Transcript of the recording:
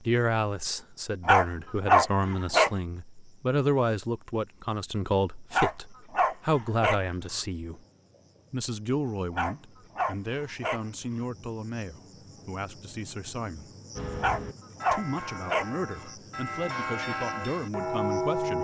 "Dear Alice," said Bernard, who had his arm in a sling, but otherwise looked what Conniston called fit. "How glad I am to see you." Mrs. Gilroy went, and there she found Signor Tolomeo, who asked to see Sir Simon. Too much about the murder, and fled because she thought Durham would come and question her.